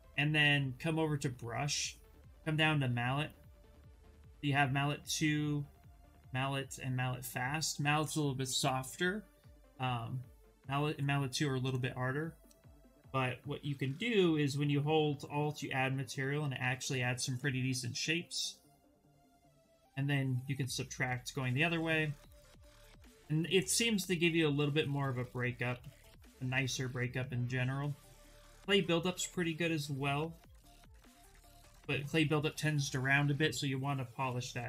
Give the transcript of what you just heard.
and then come over to brush, come down to mallet. You have mallet 2, mallet, and mallet fast. Mallet's a little bit softer. Mallet and mallet 2 are a little bit harder. But what you can do is when you hold Alt, you add material, and it actually adds some pretty decent shapes. And then you can subtract going the other way. And it seems to give you a little bit more of a breakup, a nicer breakup in general. Clay buildup's pretty good as well. But clay buildup tends to round a bit, so you want to polish that